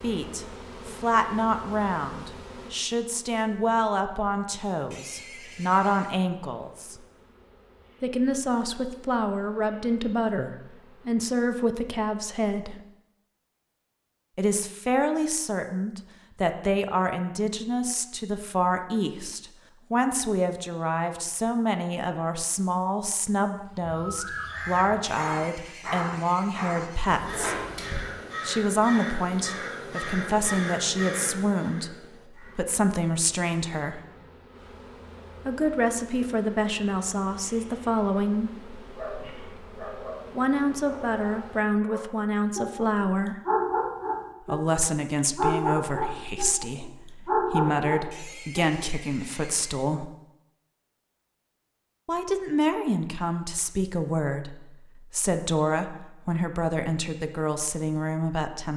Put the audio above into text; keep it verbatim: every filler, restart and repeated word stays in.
Feet, flat not round, should stand well up on toes, not on ankles. Thicken the sauce with flour rubbed into butter and serve with the calf's head. It is fairly certain that they are indigenous to the Far East, whence we have derived so many of our small, snub-nosed, large-eyed, and long-haired pets. She was on the point of confessing that she had swooned, but something restrained her. A good recipe for the bechamel sauce is the following. One ounce of butter browned with one ounce of flour. A lesson against being over hasty, he muttered, again kicking the footstool. Why didn't Marian come to speak a word? Said Dora when her brother entered the girls' sitting room about ten